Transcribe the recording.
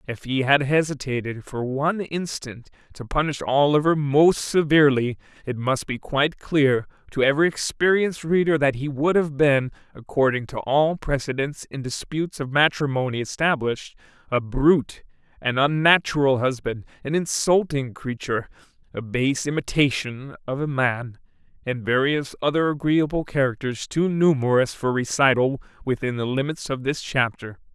If he had hesitated for one instant to punish Oliver most severely, it must be quite clear to every experienced reader that he would have been, according to all precedents in disputes of matrimony established, a brute, an unnatural husband, an insulting creature, a base imitation of a man, and various other agreeable characters too numerous for recital within the limits of this chapter.